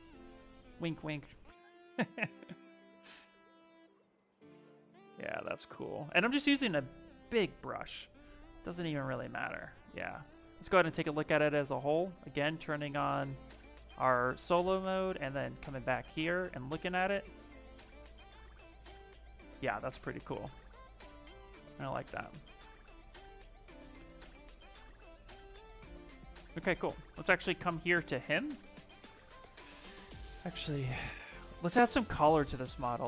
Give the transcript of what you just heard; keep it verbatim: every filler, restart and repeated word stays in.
Wink, wink. Yeah, that's cool. And I'm just using a big brush. Doesn't even really matter. Yeah. Let's go ahead and take a look at it as a whole. Again, turning on our solo mode and then coming back here and looking at it. Yeah, that's pretty cool. I like that. Okay, cool. Let's actually come here to him. Actually, let's add some color to this model.